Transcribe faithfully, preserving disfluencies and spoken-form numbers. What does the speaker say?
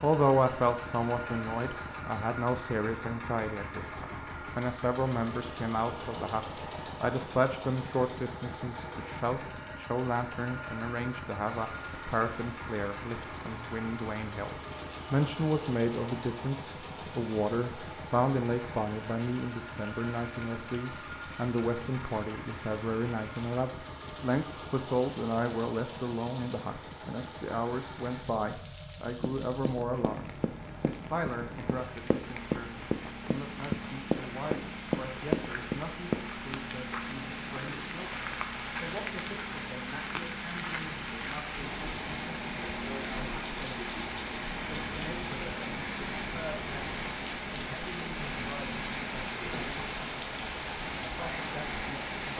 Although I felt somewhat annoyed, I had no serious anxiety at this time, and as several members came out of the hut, I dispatched them short distances to shout, show lanterns, and arrange to have a paraffin flare lit on Twin Duane Hill. Mention was made of the difference of water found in Lake Bonny by me in December nineteen oh three and the Western Party in February nineteen eleven. At length Clissold and I were left alone in the hut, and as the hours went by, I grew ever more alarmed. Tyler, interrupted me sincerely, you must not speak so wildly, for as yet there is nothing to prove that Missus Grey is guilty. But what does it protect that your handling will not be suspected or our hut taken? What's the nature of it then? Is it uh, that the deputy is not a Missus Grey relative? I thought that that was